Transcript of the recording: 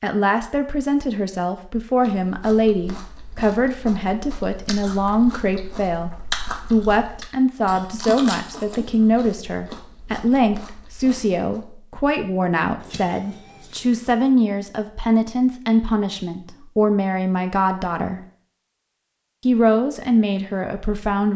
At last there presented herself before him a lady, covered from head to foot in a long crape veil, who wept and sobbed so much that the king noticed her. At length Soussio, quite worn out, said, "Choose 7 years of penitence and punishment, or marry my goddaughter." He rose and made her a profound